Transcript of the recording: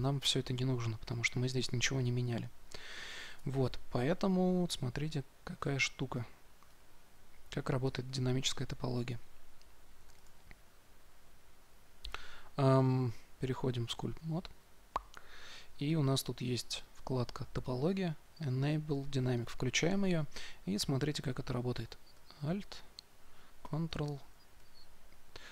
нам все это не нужно, потому что мы здесь ничего не меняли. Вот, поэтому смотрите, какая штука. Как работает динамическая топология. Переходим в Sculpt Mode. И у нас тут есть вкладка топология, Enable Dynamic. Включаем ее и смотрите, как это работает. Alt, Ctrl.